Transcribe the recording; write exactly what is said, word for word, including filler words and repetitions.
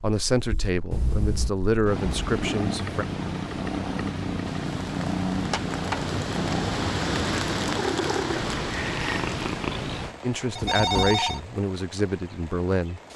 On the center table, amidst a litter of inscriptions, interest and admiration when it was exhibited in Berlin.